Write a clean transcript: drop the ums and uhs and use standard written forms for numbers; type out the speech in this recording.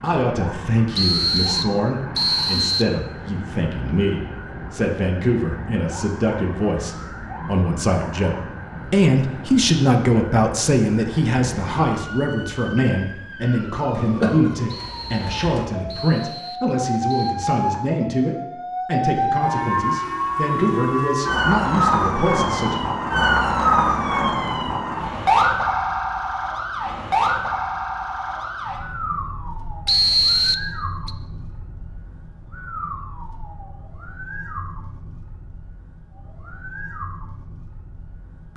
I ought to thank you, Miss Thorne, instead of you thanking me, said Vancouver in a seductive voice on one side of Joe. And he should not go about saying that he has the highest reverence for a man and then call him a lunatic and a charlatan in print unless he's willing to sign his name to it and take the consequences. Vancouver was not used to replacing such a...